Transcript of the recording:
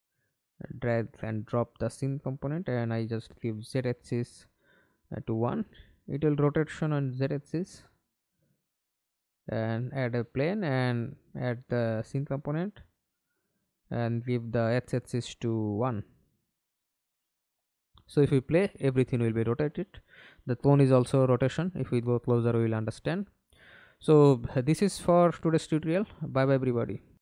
drag and drop the scene component, and I just give z-axis to 1. It will rotation on z-axis, and add a plane and add the scene component and give the x-axis to 1. So if we play, everything will be rotated. The tone is also rotation. If we go closer, we will understand. So this is for today's tutorial. Bye bye everybody.